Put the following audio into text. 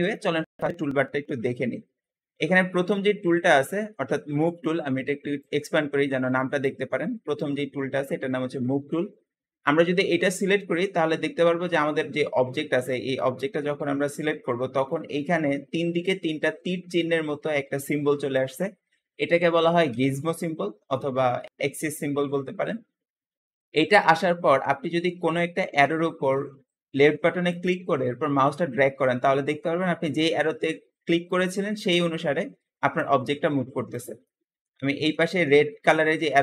চলেন টুলবারটা একটু দেখে নিই। এখানে প্রথম যে টুলটা আছে অর্থাৎ মুভ টুল, আমি এটা একটু এক্সপ্যান্ড করি যেন নামটা দেখতে পারেন। প্রথম যে টুলটা আছে এটার নাম হচ্ছে মুভ টুল। আমরা যদি এটা সিলেক্ট করি তাহলে দেখতে পারবো যে আমাদের যে অবজেক্ট আছে এই অবজেক্টটা যখন আমরা সিলেক্ট করব তখন এইখানে তিন দিকে তিনটা তীর চিহ্নের মতো একটা সিম্বল চলে আসছে। এটাকে বলা হয় গিজমো সিম্বল অথবা এক্সিস সিম্বল বলতে পারেন। এটা আসার পর আপনি যদি কোনো একটা অ্যারোর উপর লেফট বাটনে ক্লিক করে এরপর মাউসটা ড্র্যাগ করেন তাহলে দেখতে পারবেন আপনি যে অ্যারোতে ক্লিক করেছিলেন সেই অনুসারে আপনার অবজেক্টটা মুভ করতেছে। আমি এই পাশে রেড কালারের যে